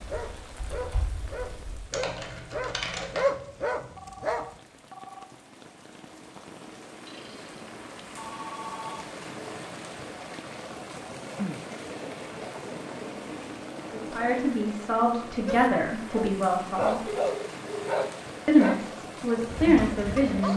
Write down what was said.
Required to be solved together to be well solved. Cinemas was clearness of vision.